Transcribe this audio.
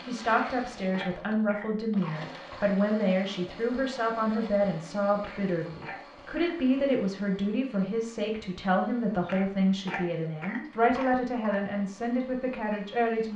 He stalked upstairs with unruffled demeanor, but when there she threw herself on her bed and sobbed bitterly. Could it be that it was her duty for his sake to tell him that the whole thing should be at an end? Write a letter to Helen and send it with the carriage early tomorrow.